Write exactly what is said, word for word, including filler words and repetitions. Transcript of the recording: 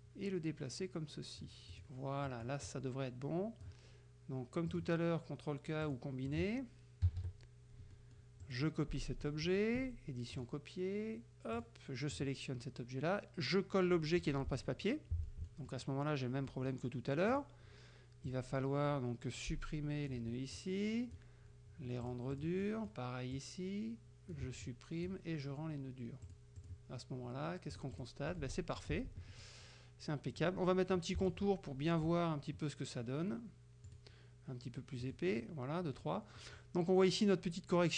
et le déplacer comme ceci. Voilà, là ça devrait être bon. Donc comme tout à l'heure, contrôle K ou combiné. Je copie cet objet, édition copier, hop, je sélectionne cet objet-là, je colle l'objet qui est dans le presse-papier. Donc à ce moment-là, j'ai le même problème que tout à l'heure. Il va falloir donc supprimer les nœuds ici, les rendre durs, pareil ici, je supprime et je rends les nœuds durs. À ce moment-là, qu'est-ce qu'on constate? Ben, c'est parfait, c'est impeccable. On va mettre un petit contour pour bien voir un petit peu ce que ça donne. Un petit peu plus épais, voilà, deux trois. Donc on voit ici notre petite correction.